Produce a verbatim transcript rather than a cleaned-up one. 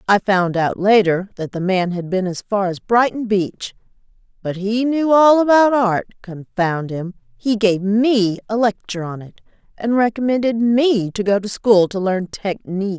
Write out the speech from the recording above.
I found out later that the man had been as far as Brighton Beach. But he knew all about art, confound him. He gave me a lecture on it, and recommended me to go to school to learn technique.